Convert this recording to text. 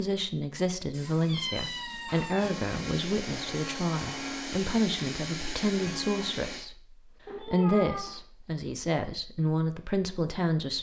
Inquisition existed in Valencia, and Erga was witness to the trial and punishment of a pretended sorceress. And this, as he says, in one of the principal towns of